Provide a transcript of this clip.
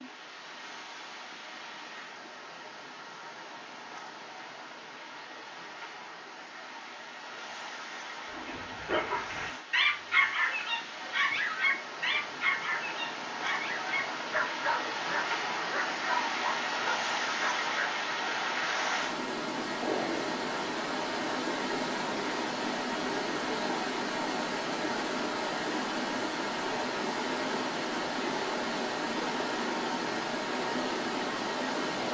(no speech)